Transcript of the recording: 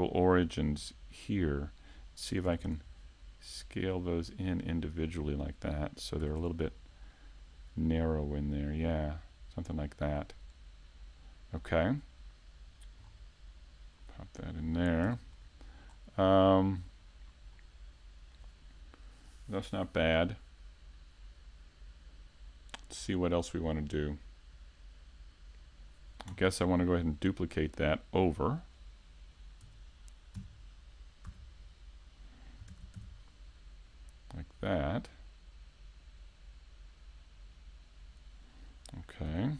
origins here. See if I can scale those in individually like that, so they're a little bit narrow in there. Yeah, something like that. Okay, pop that in there. That's not bad. Let's see what else we want to do. I guess I want to go ahead and duplicate that over. Like that. Okay.